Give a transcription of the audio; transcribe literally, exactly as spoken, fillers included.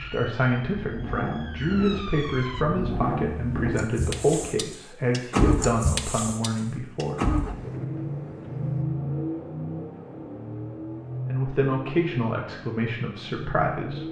Our scientific friend drew his papers from his pocket and presented the whole case, as he had done upon the morning before. And with an occasional exclamation of surprise,